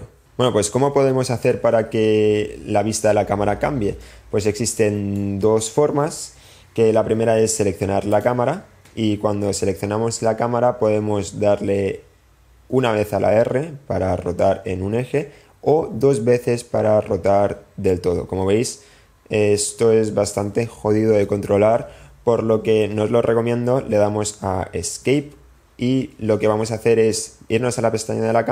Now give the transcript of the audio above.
Bueno, pues ¿cómo podemos hacer para que la vista de la cámara cambie? Pues existen dos formas, que la primera es seleccionar la cámara, y cuando seleccionamos la cámara podemos darle una vez a la R para rotar en un eje o 2 veces para rotar del todo. Como veis, esto es bastante jodido de controlar, por lo que no os lo recomiendo. Le damos a Escape y lo que vamos a hacer es irnos a la pestaña de la cámara